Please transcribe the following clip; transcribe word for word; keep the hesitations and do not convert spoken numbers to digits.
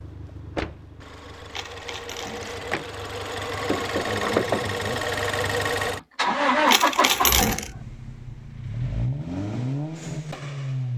(no speech)